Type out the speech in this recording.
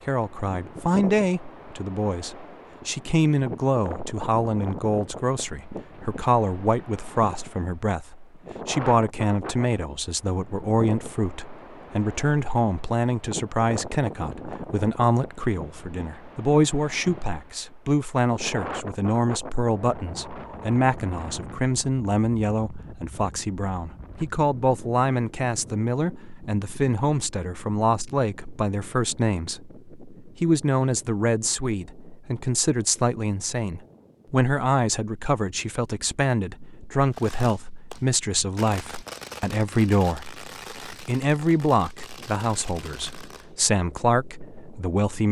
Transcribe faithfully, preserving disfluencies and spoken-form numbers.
Carol cried, "Fine day," to the boys. She came in a glow to Howland and Gold's grocery, her collar white with frost from her breath. She bought a can of tomatoes as though it were Orient fruit, and returned home planning to surprise Kennicott with an omelette creole for dinner. The boys wore shoe packs, blue flannel shirts with enormous pearl buttons, and mackinaws of crimson, lemon yellow, and foxy brown. He called both Lyman Cass the miller and the Finn homesteader from Lost Lake by their first names. He was known as the Red Swede, and considered slightly insane. When her eyes had recovered, she felt expanded, drunk with health, mistress of life, at every door. In every block, the householders. Sam Clark, the wealthy